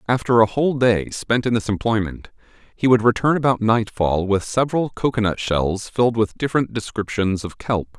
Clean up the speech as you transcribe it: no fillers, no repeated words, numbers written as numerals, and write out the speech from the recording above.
After a whole day spent in this employment, he would return about nightfall with several coconut shells filled with different descriptions of kelp.